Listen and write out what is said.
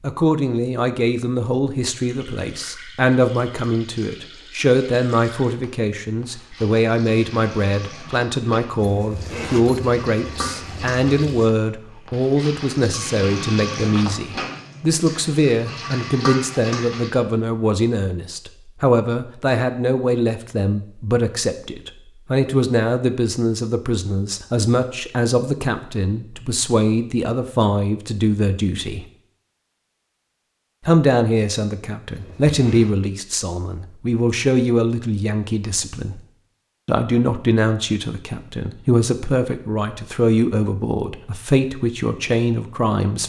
Accordingly, I gave them the whole history of the place, and of my coming to it, showed them my fortifications, the way I made my bread, planted my corn, cured my grapes, and, in a word, all that was necessary to make them easy. This looked severe, and convinced them that the governor was in earnest. However, they had no way left them but accept it, and it was now the business of the prisoners, as much as of the captain, to persuade the other 5 to do their duty. "Come down here," said the captain. "Let him be released, Solomon. We will show you a little Yankee discipline. I do not denounce you to the captain, who has a perfect right to throw you overboard, a fate which your chain of crimes